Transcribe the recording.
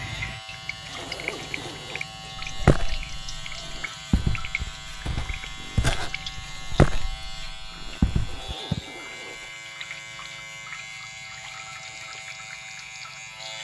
(no speech)